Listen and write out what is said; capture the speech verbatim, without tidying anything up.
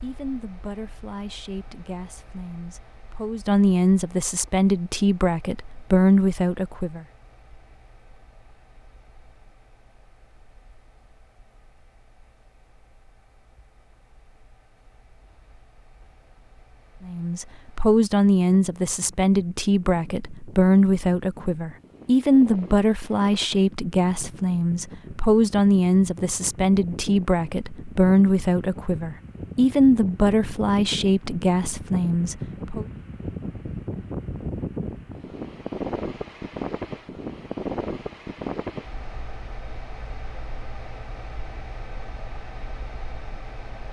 Even the butterfly-shaped gas flames posed on the ends of the suspended T-bracket burned without a quiver. Flames posed on the ends of the suspended T-bracket burned without a quiver. Even the butterfly-shaped gas flames posed on the ends of the suspended T-bracket burned without a quiver. Even the butterfly-shaped gas flames po-